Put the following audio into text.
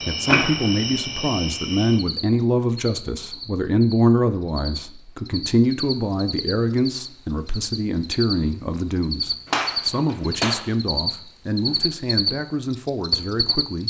Yet some people may be surprised that men with any love of justice, whether inborn or otherwise, could continue to abide the arrogance and rapacity and tyranny of the Dunes, some of which he skimmed off, and moved his hand backwards and forwards very quickly